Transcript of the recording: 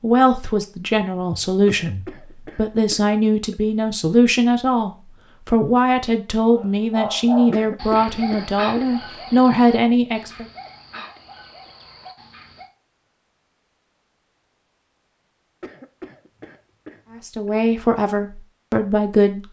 Wealth was the general solution, but this I knew to be no solution at all, for Wyatt had told me that she neither brought him $1 nor had any expectation. Passed away forever, by good